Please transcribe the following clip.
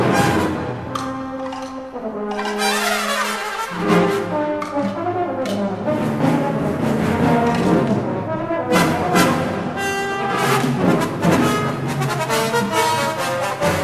(no speech)